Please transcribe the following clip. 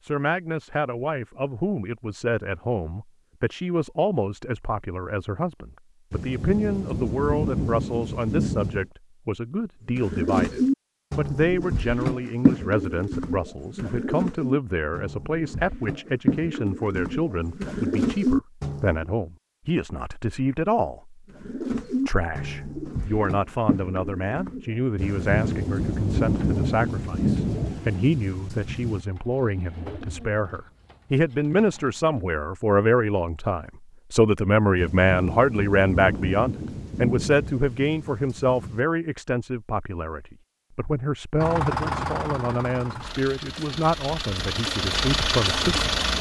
Sir Magnus had a wife of whom it was said at home that she was almost as popular as her husband. But the opinion of the world at Brussels on this subject was a good deal divided. But they were generally English residents at Brussels who had come to live there as a place at which education for their children would be cheaper than at home. He is not deceived at all. Trash. You are not fond of another man? She knew that he was asking her to consent to the sacrifice, and he knew that she was imploring him to spare her. He had been minister somewhere for a very long time, so that the memory of man hardly ran back beyond it, and was said to have gained for himself very extensive popularity. But when her spell had once fallen on a man's spirit, it was not often that he could escape from its system.